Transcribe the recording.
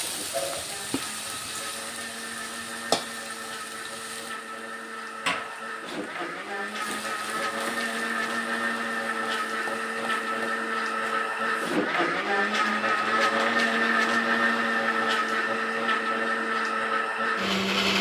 (no speech)